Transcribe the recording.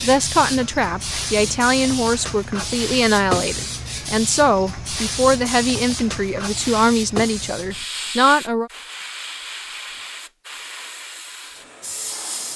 Thus caught in a trap, the Italian horse were completely annihilated. And so, before the heavy infantry of the two armies met each other, not a